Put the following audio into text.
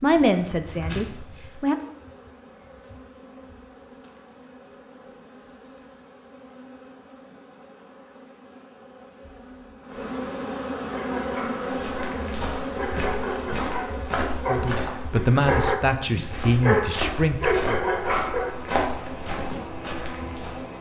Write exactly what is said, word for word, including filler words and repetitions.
"My men," said Sandy. "Well, but the man's stature seemed to shrink.